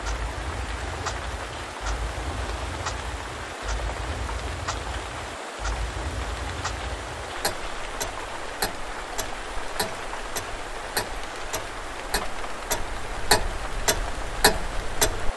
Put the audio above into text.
(no speech)